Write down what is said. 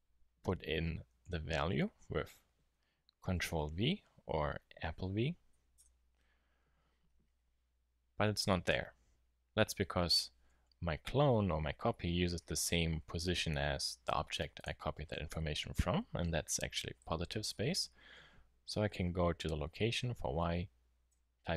put in the value with Control V or Apple V, but it's not there. That's because my clone or my copy uses the same position as the object I copied that information from, and that's actually positive space. So I can go to the location for Y,